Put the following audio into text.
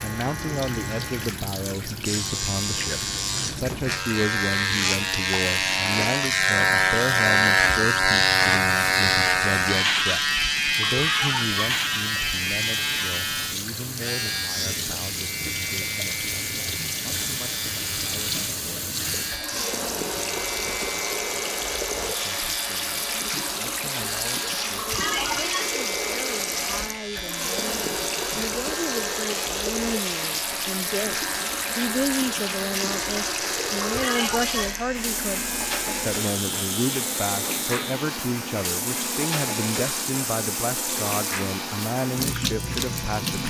and mounting on the edge of the barrow he gazed upon the ship, such as he was when he went to war, and rounded caught a fair helm and 4 teeth sitting up with his blood-red crest. For those whom we once seemed to be men of skill, and even more than I are found with the engagement of sunlight, not so much to my power and glory, not to my knowledge of and Derek. Be busy, said the Lone Ranger, and ran on brushing as hard as he could. At that moment we rooted fast forever to each other, which thing had been destined by the blessed gods when a man in his ship should have passed